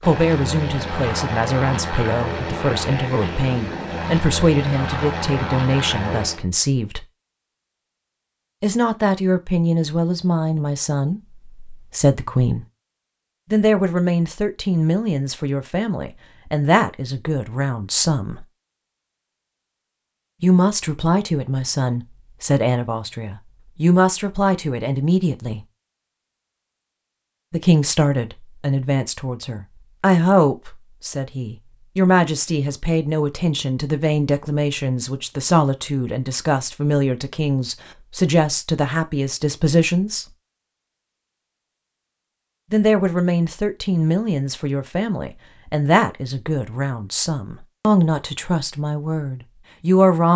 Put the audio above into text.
Colbert resumed his place at Mazarin's payot at the first interval of pain, and persuaded him to dictate a donation thus conceived. "Is not that your opinion as well as mine, my son?" said the queen. "Then there would remain 13 millions for your family, and that is a good round sum." "You must reply to it, my son," said Anne of Austria. "You must reply to it, and immediately." The king started and advanced towards her. "I hope," said he, "your majesty has paid no attention to the vain declamations which the solitude and disgust familiar to kings suggest to the happiest dispositions?" "Then there would remain 13 millions for your family, and that is a good round sum." "Wrong not to trust my word. You are wrong